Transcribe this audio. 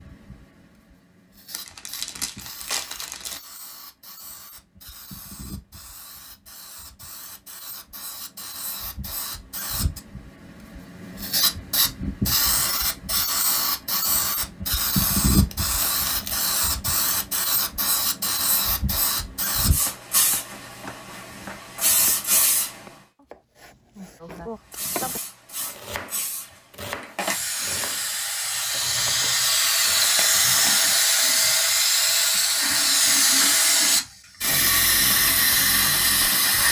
(no speech)